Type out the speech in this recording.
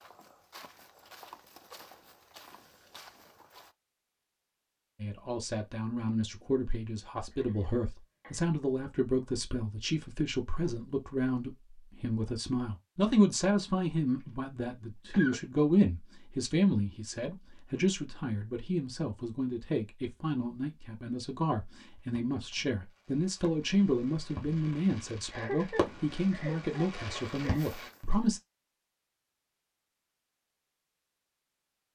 They had all sat down round Mr. Quarterpage's hospitable hearth. The sound of the laughter broke the spell. The chief official present looked round him with a smile. Nothing would satisfy him but that the two should go in. His family, he said, had just retired, but he himself was going to take a final nightcap and a cigar, and they must share it. Then this fellow Chamberlain must have been the man, said Spargo. He came to Market Milcaster from the north. Promised